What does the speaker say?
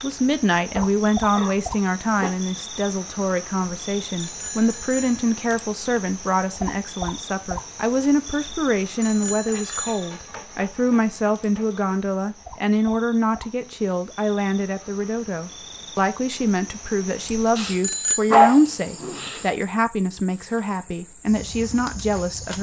It was midnight, and we went on wasting our time in this desultory conversation, when the prudent and careful servant brought us an excellent supper. I was in a perspiration, and the weather was cold. I threw myself into a gondola, and in order not to get chilled, I landed at the ridotto. Likely she meant to prove that she loved you for your own sake, that your happiness makes her happy, and that she is not jealous of her